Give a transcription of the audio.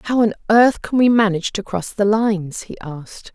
"How on earth can we manage to cross the lines?" he asked.